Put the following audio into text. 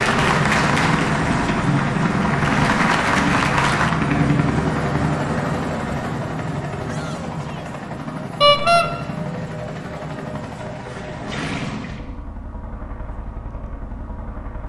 (no speech)